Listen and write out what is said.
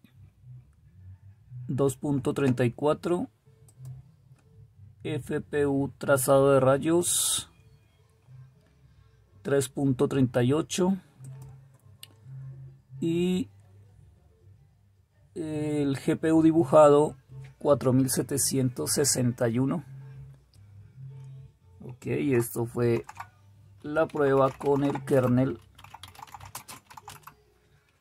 2.34 FPU trazado de rayos 3.38 y el GPU dibujado 4761. Ok, esto fue la prueba con el kernel